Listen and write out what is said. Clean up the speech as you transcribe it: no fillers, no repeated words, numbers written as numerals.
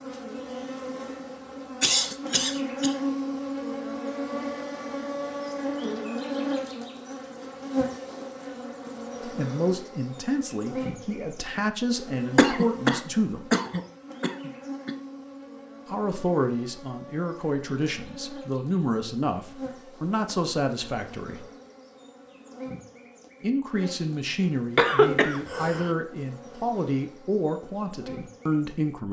And most intensely, he attaches an importance to them. Our authorities on Iroquois traditions, though numerous enough, are not so satisfactory. Increase in machinery may be either in quality or quantity, earned increments.